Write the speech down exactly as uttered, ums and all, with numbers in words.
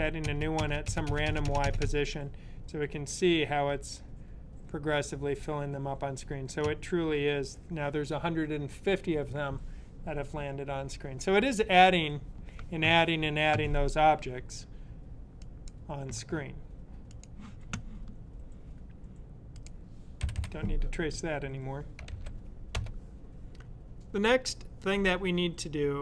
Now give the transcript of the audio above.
adding a new one at some random Y position so we can see how it's progressively filling them up on screen. So it truly is. Now there's one hundred fifty of them that have landed on screen. So it is adding and adding and adding those objects on screen. Don't need to trace that anymore. The next thing that we need to do